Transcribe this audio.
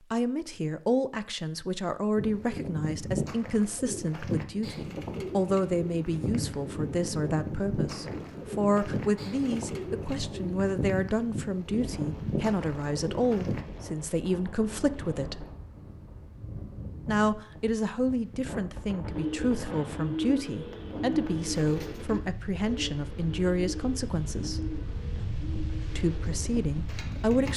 I omit here all actions which are already recognized as inconsistent with duty, although they may be useful for this or that purpose, for with these the question whether they are done from duty cannot arise at all, since they even conflict with it. Now, it is a wholly different thing to be truthful from duty, and to be so from apprehension of injurious consequences. To proceeding, I would